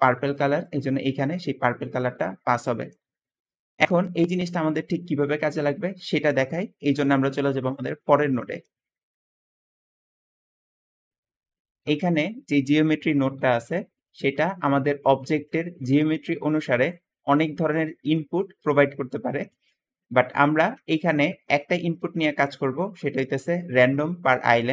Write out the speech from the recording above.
Purple colour, এই জন্য এখানে সেই পার্পল কালারটা পাস হবে। এখন এই জিনিসটা আমাদের ঠিক কিভাবে কাজে লাগবে সেটা দেখাই, এই জন্য আমরা চলে যাবো আমাদের পরের নোটে। এখানে যে জিওমেট্রি নোটটা আছে সেটা আমাদের অবজেক্টের জিওমেট্রি অনুসারে অনেক ধরনের ইনপুট প্রোভাইড করতে পারে, বাট আমরা এখানে একটা ইনপুট নিয়ে কাজ করব, সেটা হইতেছে র্যান্ডম পার আইল্যান্ড।